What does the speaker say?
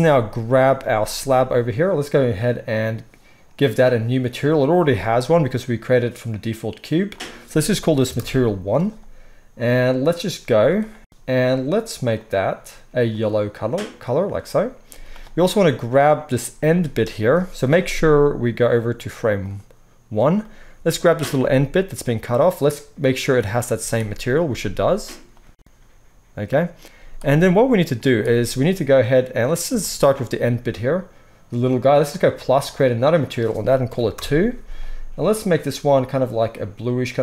Now grab our slab over here. Let's go ahead and give that a new material. It already has one because we created it from the default cube. So let's just call this material 1. And let's just go and let's make that a yellow color like so. We also want to grab this end bit here. So make sure we go over to frame 1. Let's grab this little end bit that's been cut off. Let's make sure it has that same material, which it does. Okay. And then what we need to do is we need to go ahead and let's just start with the end bit here. The little guy, let's just go plus, create another material on that and call it 2. And let's make this one kind of like a bluish color.